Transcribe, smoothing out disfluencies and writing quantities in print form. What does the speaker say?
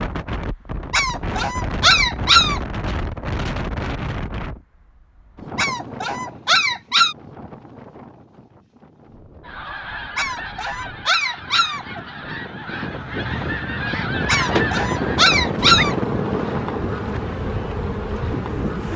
(no speech)